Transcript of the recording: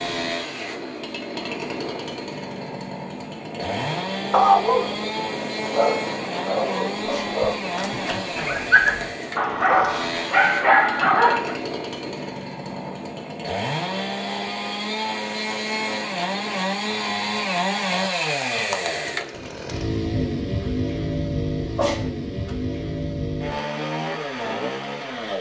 (no speech)